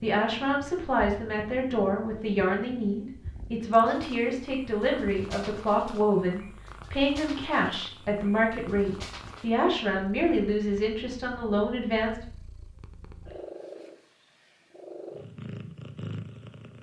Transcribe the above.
The ashram supplies them at their door with the yarn they need. Its volunteers take delivery of the cloth woven, paying them cash at the market rate. The ashram merely loses interest on the loan advanced.